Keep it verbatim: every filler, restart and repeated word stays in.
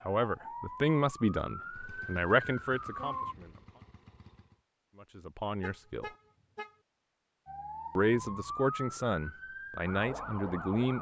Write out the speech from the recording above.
However, the thing must be done, and I reckon for its accomplishment upon as much as upon your skill. The rays of the scorching sun, by night under the gleam